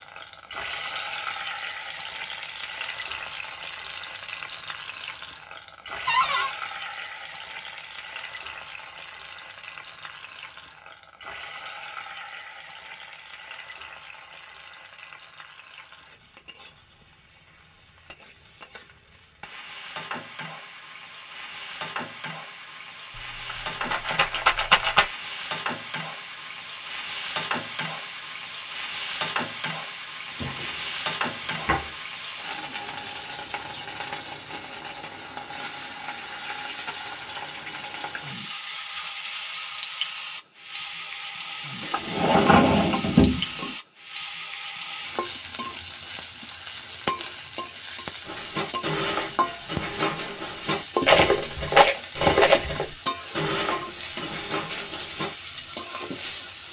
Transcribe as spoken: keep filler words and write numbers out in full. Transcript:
(no speech)